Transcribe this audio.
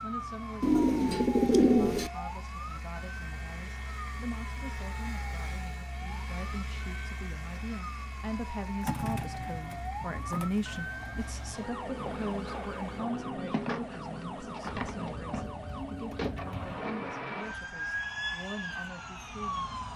When the summer was coming, the harvest with the goddess and the goddess, the master sultan was gathering the ripened shoots of the young idea, and of having his harvest home for examination. Its seductive curves were enhanced by qualities and means of specimen grace. The gift of the worshippers, worn in honor through